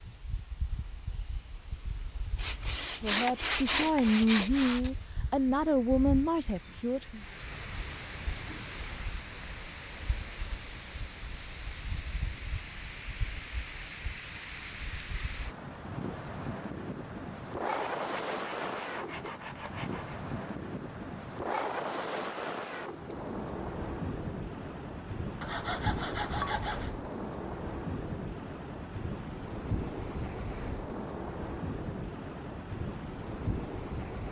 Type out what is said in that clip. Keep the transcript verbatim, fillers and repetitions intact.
Perhaps before I knew you, another woman might have killed her.